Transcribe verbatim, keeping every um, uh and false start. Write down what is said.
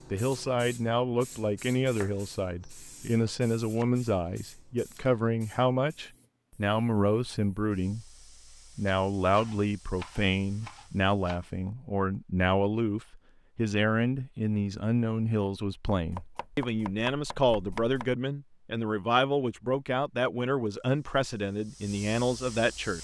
The hillside now looked like any other hillside, innocent as a woman's eyes, yet covering how much? Now morose and brooding, now loudly profane, now laughing, or now aloof. His errand in these unknown hills was plain. Gave a unanimous call to Brother Goodman, and the revival which broke out that winter was unprecedented in the annals of that church.